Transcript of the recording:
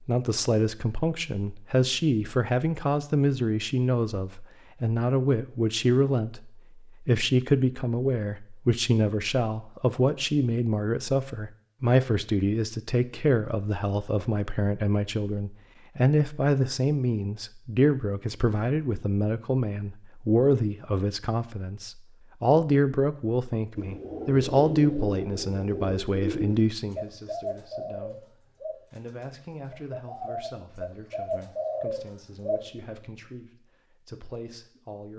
not the slightest compunction has she for having caused the misery she knows of, and not a whit would she relent if she could become aware, which she never shall, of what she made Margaret suffer. My first duty is to take care of the health of my parent and my children, and if by the same means Deerbrook is provided with a medical man worthy of its confidence, all Deerbrook will thank me. There was all due politeness in Enderby's way of inducing his sister to sit down, and of asking after the health of herself and your children, circumstances in which you have contrived to place all your